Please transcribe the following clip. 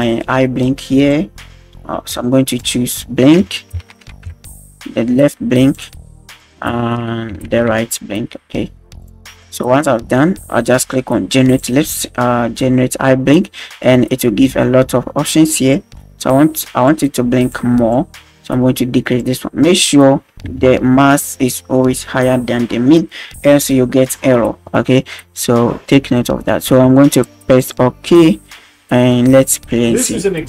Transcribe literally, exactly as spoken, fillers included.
my eye blink here. Uh, so I'm going to choose blink, the left blink and the right blink. Okay, so once I've done, I'll just click on generate lips, uh generate eye blink, and it will give a lot of options here. So I want I want it to blink more, so I'm going to decrease this one. Make sure the mask is always higher than the min, else you get error. Okay, so take note of that. So I'm going to press OK and let's play and see.